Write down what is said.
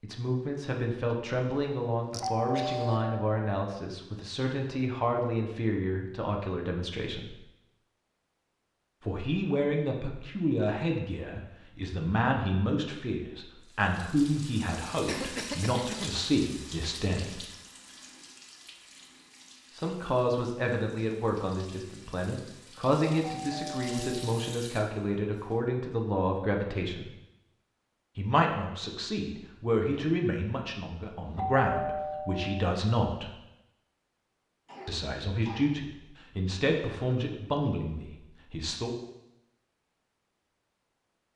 Its movements have been felt trembling along the far-reaching line of our analysis with a certainty hardly inferior to ocular demonstration. For he wearing the peculiar headgear is the man he most fears, and whom he had hoped not to see this day. Some cause was evidently at work on this distant planet, causing it to disagree with its motion as calculated according to the law of gravitation. He might not succeed were he to remain much longer on the ground, which he does not. Exercise of his duty, instead performs it bunglingly, his thought